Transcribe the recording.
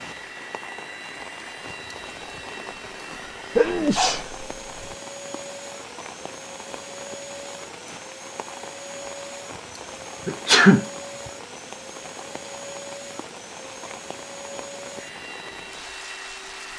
(no speech)